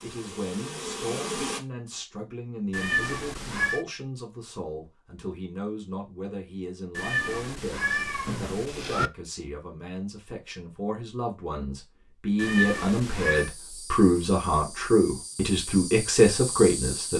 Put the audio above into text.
It is when, storm-beaten and struggling in the invisible convulsions of the soul until he knows not whether he is in life or in death, that all the delicacy of a man's affection for his loved ones, being yet unimpaired, proves a heart true. It is through excess of greatness that